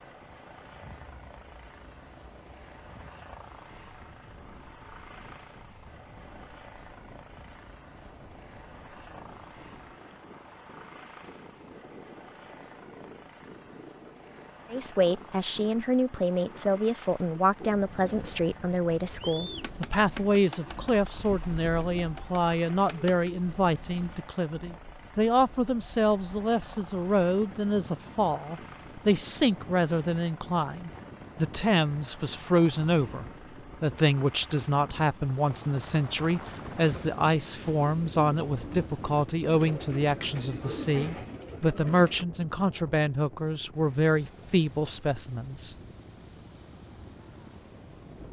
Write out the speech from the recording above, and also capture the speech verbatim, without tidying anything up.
Grace wait as she and her new playmate Sylvia Fulton walked down the pleasant street on their way to school. The pathways of cliffs ordinarily imply a not very inviting declivity. They offer themselves less as a road than as a fall. They sink rather than incline. The Thames was frozen over, a thing which does not happen once in a century, as the ice forms on it with difficulty owing to the actions of the sea. But the merchant and contraband hookers were very feeble specimens.